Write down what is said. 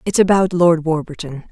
It's about Lord Warburton.